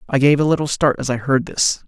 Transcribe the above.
I gave a little start as I heard this.